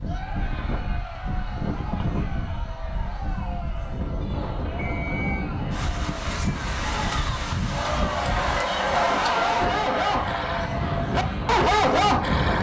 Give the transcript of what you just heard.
(no speech)